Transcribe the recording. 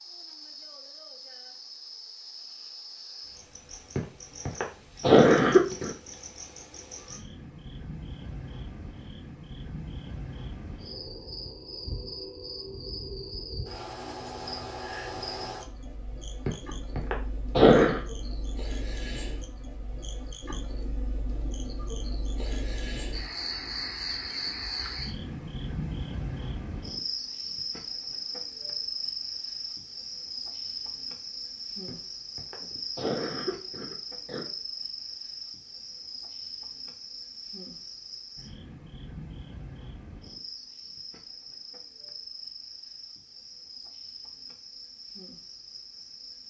(no speech)